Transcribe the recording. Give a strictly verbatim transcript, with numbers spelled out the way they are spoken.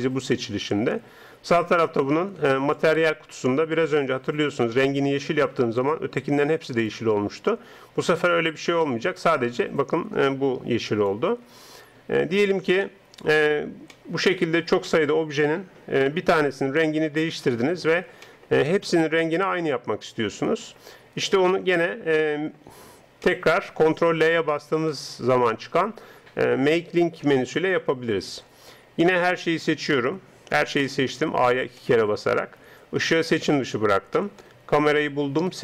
bu seçilişinde. Sağ tarafta bunun e, materyal kutusunda biraz önce hatırlıyorsunuz rengini yeşil yaptığım zaman ötekinden hepsi de yeşil olmuştu. Bu sefer öyle bir şey olmayacak. Sadece bakın e, bu yeşil oldu. E, diyelim ki e, bu şekilde çok sayıda objenin e, bir tanesinin rengini değiştirdiniz ve e, hepsinin rengini aynı yapmak istiyorsunuz. İşte onu gene e, tekrar kontrol L'ye bastığınız zaman çıkan e, Make Link menüsüyle yapabiliriz. Yine her şeyi seçiyorum. Her şeyi seçtim. A'ya iki kere basarak. Işığı seçim dışı bıraktım. Kamerayı buldum.